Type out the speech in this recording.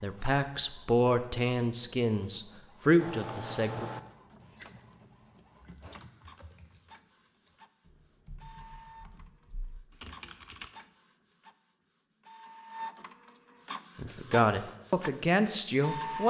Their packs bore tanned skins, fruit of the segment. And forgot it. Look against you. What?